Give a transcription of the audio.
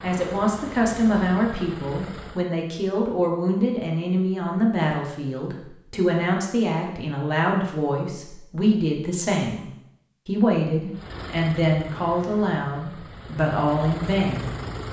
As it was the custom of our people, when they killed or wounded an enemy on the battlefield, to announce the act in a loud voice, we did the same. He waited, and then called aloud, but all in vain.